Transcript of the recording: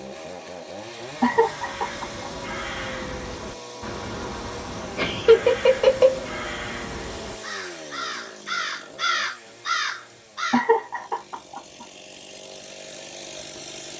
(no speech)